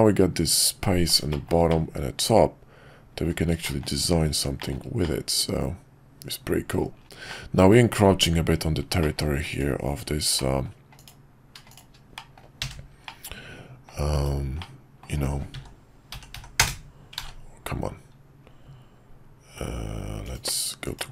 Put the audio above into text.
we got this space on the bottom and the top that we can actually design something with it. So it's pretty cool. Now we're encroaching a bit on the territory here of this, you know, come on. Let's go to